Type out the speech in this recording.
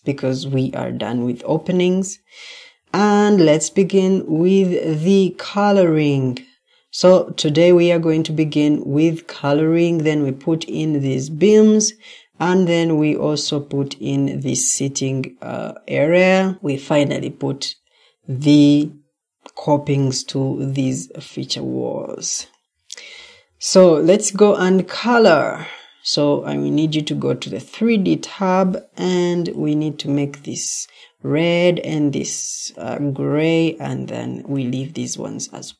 because we are done with openings. And let's begin with the coloring. So today we are going to begin with coloring. Then we put in these beams, and then we also put in the seating area. We finally put the copings to these feature walls. So let's go and color. So I will need you to go to the 3D tab, and we need to make this red and this gray, and then we leave these ones as